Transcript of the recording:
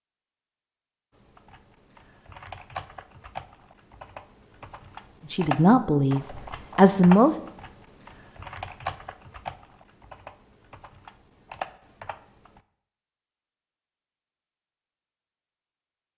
She did not believe, as the most